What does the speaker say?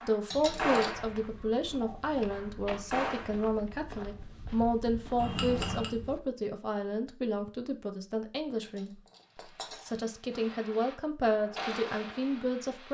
Though 4/5 of the population of Ireland were Celtic and Roman Catholic, more than 4/5 of the property of Ireland belonged to the Protestant English ring, such as Keating had well compared to the unclean birds of prey.